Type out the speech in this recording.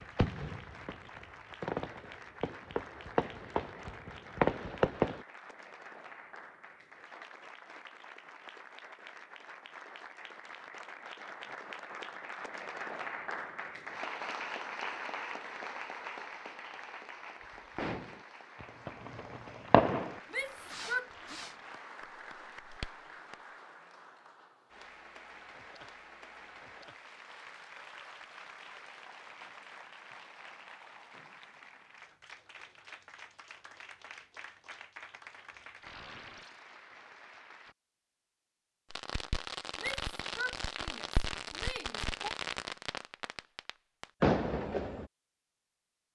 (no speech)